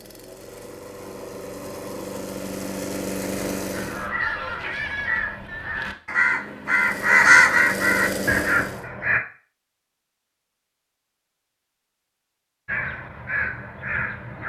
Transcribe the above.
(no speech)